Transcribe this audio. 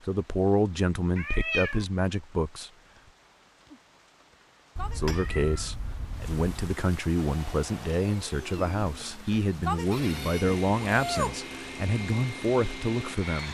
So the poor old gentleman picked up his magic books, silver case, and went to the country one pleasant day in search of a house. He had been worried by their long absence, and had gone forth to look for them.